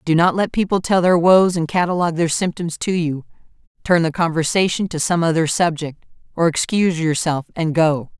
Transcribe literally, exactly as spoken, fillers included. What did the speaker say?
Do not let people tell their woes and catalog their symptoms to you. Turn the conversation to some other subject, or excuse yourself and go.